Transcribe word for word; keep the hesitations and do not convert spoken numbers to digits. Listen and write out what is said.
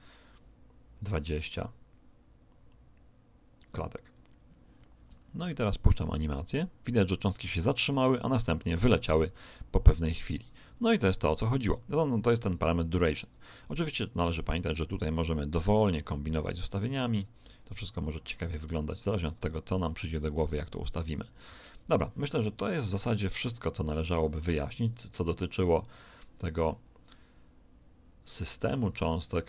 dwadzieścia klatek. No i teraz puszczam animację. Widać, że cząstki się zatrzymały, a następnie wyleciały po pewnej chwili. No i to jest to, o co chodziło. No, to jest ten parametr duration. Oczywiście należy pamiętać, że tutaj możemy dowolnie kombinować z ustawieniami. To wszystko może ciekawie wyglądać, zależnie od tego, co nam przyjdzie do głowy, jak to ustawimy. Dobra, myślę, że to jest w zasadzie wszystko, co należałoby wyjaśnić, co dotyczyło tego systemu cząstek